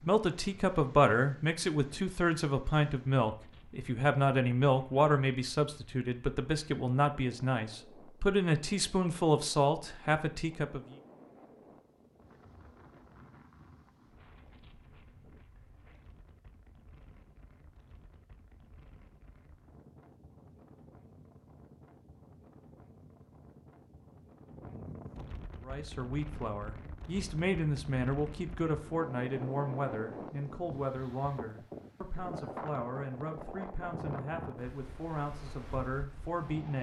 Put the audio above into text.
Melt a teacup of butter, mix it with 2/3 of a pint of milk. If you have not any milk, water may be substituted, but the biscuit will not be as nice. Put in a teaspoonful of salt, half a teacup of yeast. Rice or wheat flour. Yeast made in this manner will keep good a fortnight in warm weather, in cold weather longer. 4 pounds of flour and rub 3.5 pounds of it with 4 ounces of butter, 4 beaten eggs.